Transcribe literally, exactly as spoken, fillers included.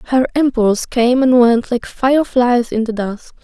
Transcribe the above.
Her impulse came and went like fireflies in the dusk.